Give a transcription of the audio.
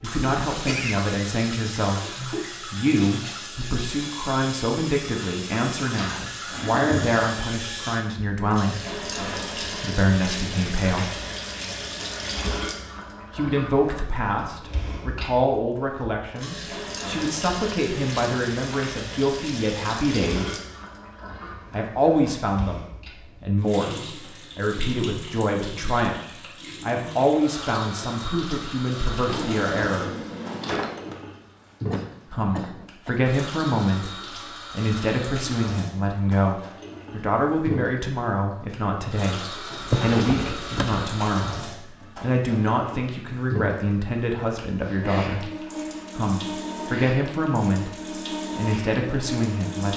You could not help thinking of it and saying to yourself, you, who pursue crime so vindictively, answer now. Why are there unpunished crimes in your dwelling? The Baroness became pale. She would invoke the past, recall old recollections. She would supplicate him by the remembrance of guilty yet happy days. I have always found them, and more. I repeat it with joy, with triumph. I have always found some proof of human perversity or error. Come, forget him for a moment, and instead of pursuing him, let him go. Your daughter will be married tomorrow, if not today. In a week, if not tomorrow. And I do not think you can regret the intended husband of your daughter. Come, forget him for a moment, and instead of pursuing him, let him go.